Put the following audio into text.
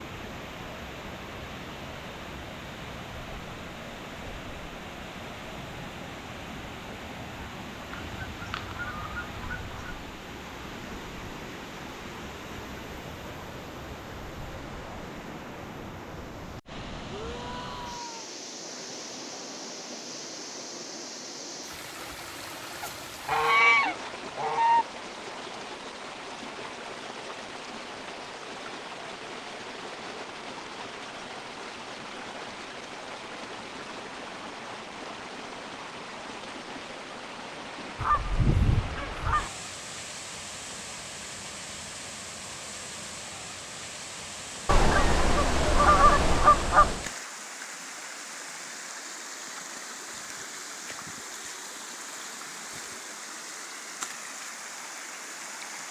(no speech)